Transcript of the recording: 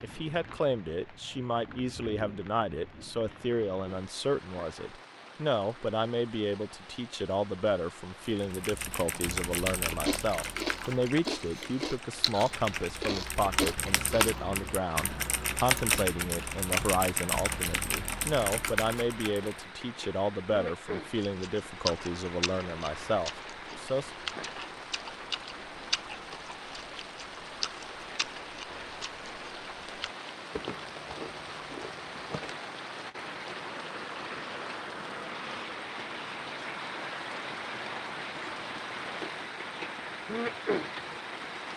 If he had claimed it, she might easily have denied it, so ethereal and uncertain was it. No, but I may be able to teach it all the better from feeling the difficulties of a learner myself. When they reached it, Hugh took a small compass from his pocket and set it on the ground, contemplating it and the horizon alternately. No, but I may be able to teach it all the better from feeling the difficulties of a learner myself. So